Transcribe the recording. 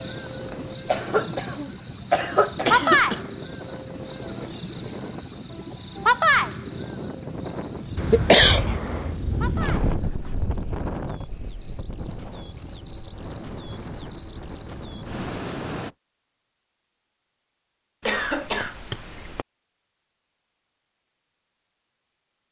Papai! Papai! Papai!